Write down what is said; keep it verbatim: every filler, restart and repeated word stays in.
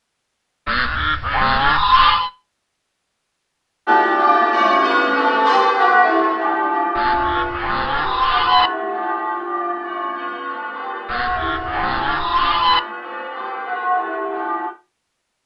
(no speech)